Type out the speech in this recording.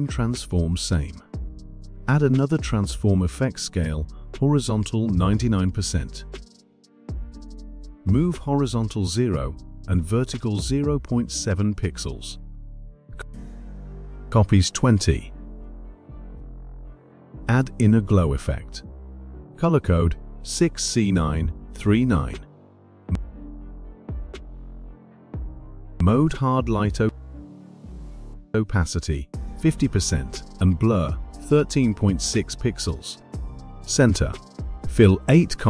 transform same. Add another transform effect scale, horizontal 99%. Move horizontal 0 and vertical 0.7 pixels. Copies 20. Add inner glow effect. Color code 6C939. Mode hard light opacity 50% and blur 13.6 pixels. Center. Fill 8